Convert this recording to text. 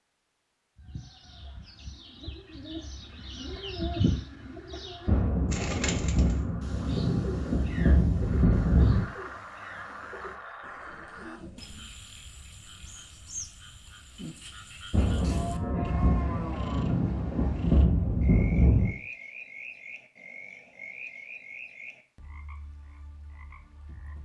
(no speech)